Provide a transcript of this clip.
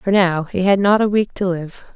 For now, he had not a week to live.